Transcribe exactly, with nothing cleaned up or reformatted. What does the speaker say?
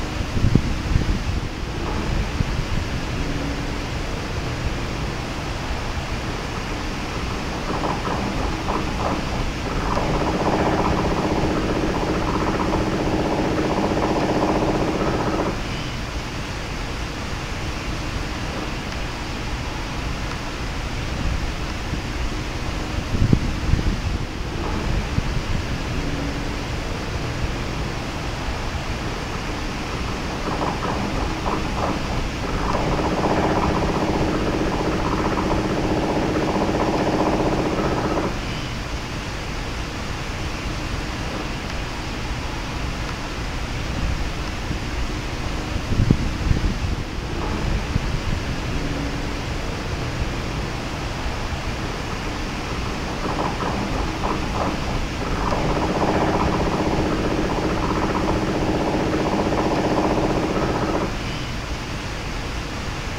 (no speech)